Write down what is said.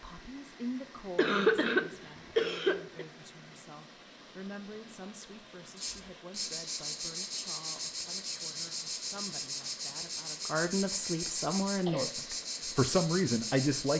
Poppies in the cold, said Miss Mapp, rolling over to herself, remembering some sweet verses she had once read by Bernard Shaw or Clement Shorter or somebody like that about a garden of sleep somewhere in Norfolk. For some reason, I dislike